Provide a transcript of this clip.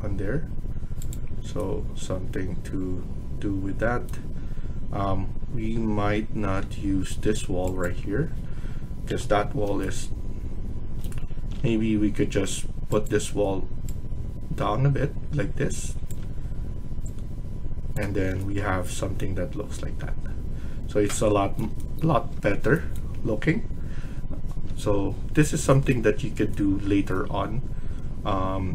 on there, so something to do with that. We might not use this wall right here because that wall is, maybe we could just put this wall down a bit like this, and then we have something that looks like that. So it's a lot better looking. So this is something that you could do later on.